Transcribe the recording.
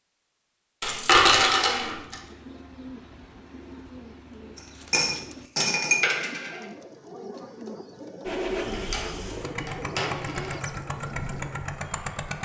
(no speech)